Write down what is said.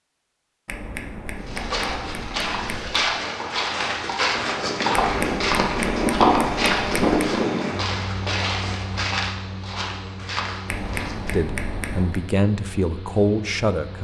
And began to feel a cold shudder